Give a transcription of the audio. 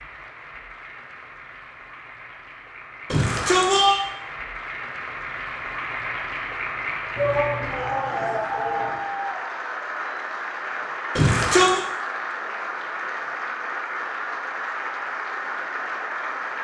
(no speech)